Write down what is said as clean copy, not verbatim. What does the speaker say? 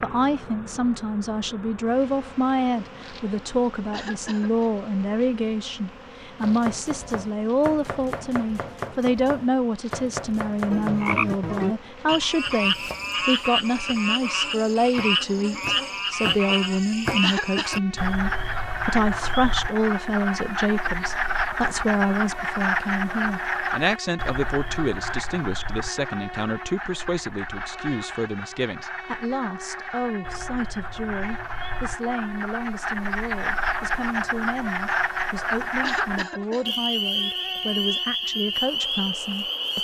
But I think sometimes I shall be drove off my head with the talk about this law and irrigation, and my sisters lay all the fault to me, for they don't know what it is to marry a man like your brother. How should they? We've got nothing nice for a lady to eat, said the old woman in her coaxing tone. But I thrashed all the fellows at Jacob's. That's where I was before I came here. An accent of the fortuitous distinguished this second encounter too persuasively to excuse further misgivings. At last, oh, sight of joy, this lane, the longest in the world, was coming to an end. It was opening on a broad high road where there was actually a coach passing. A